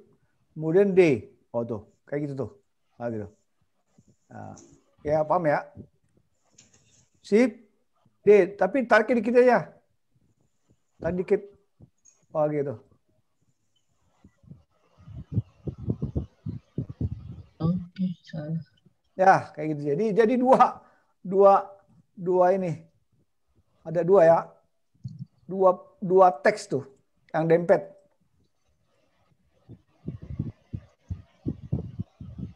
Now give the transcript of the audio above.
modern day auto kayak gitu tuh. Gitu. Nah, ya paham ya? Sip, D, tapi tarik dikit aja. Tarik dikit. Oh gitu. Oke, salah. Ya, kayak gitu. Jadi dua ini. Ada dua ya. Dua teks tuh yang dempet.